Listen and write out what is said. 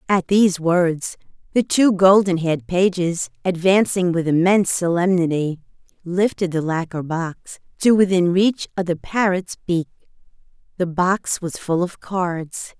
At these words, the two golden-haired pages, advancing with immense solemnity, lifted the lacquer box to within reach of the parrot's beak. The box was full of cards.